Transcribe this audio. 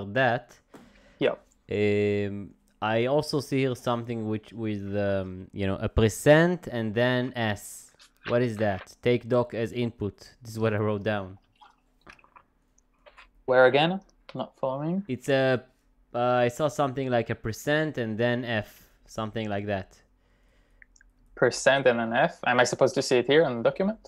that. Yeah. I also see here something with you know, a percent and then s. What is that? Take doc as input. This is what I wrote down. Where again? Not following. It's a I saw something like a percent and then f, something like that. Percent and then f. Am I supposed to see it here in the document?